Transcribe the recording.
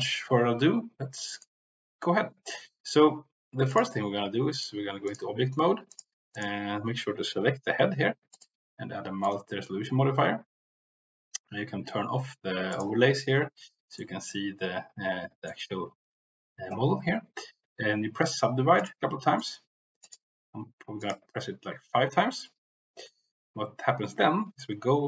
further ado, let's go ahead. So the first thing we're going to do is we're going to go into object mode and make sure to select the head here and add a multi-resolution modifier. And you can turn off the overlays here so you can see the actual model here. And you press subdivide a couple of times. I'm probably going to press it like 5 times. What happens then is we go